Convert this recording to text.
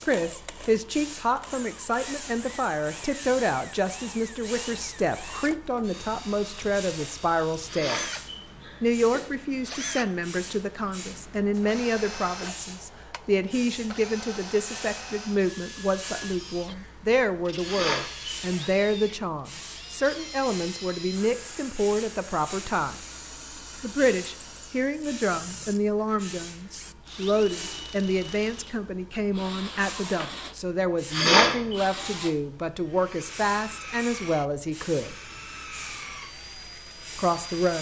Chris, his cheeks hot from excitement and the fire, tiptoed out just as Mr. Wicker's step creaked on the topmost tread of the spiral stair. New York refused to send members to the Congress, and in many other provinces the adhesion given to the disaffected movement was but lukewarm. There were the words, and there the charm. Certain elements were to be mixed and poured at the proper time. The British, hearing the drums and the alarm guns, loaded, and the advance company came on at the double. So there was nothing left to do but to work as fast and as well as he could. Across the road,